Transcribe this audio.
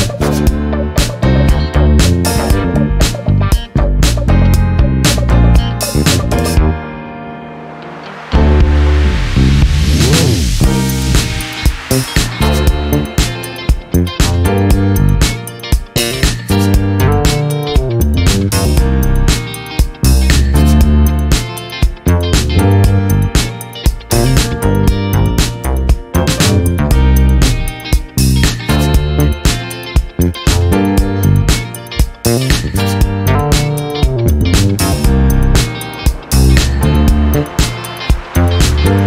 (no speech)